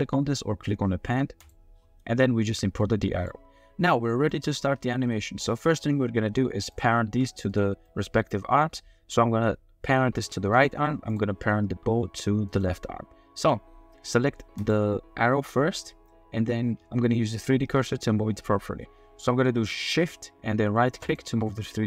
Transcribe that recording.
click on this or click on a pen, and then we just imported the arrow. Now we're ready to start the animation. So first thing we're going to do is parent these to the respective arms. So I'm going to parent this to the right arm. I'm going to parent the bow to the left arm. So select the arrow first, and then I'm going to use the 3D cursor to move it properly. So I'm going to do Shift and then right click to move the 3D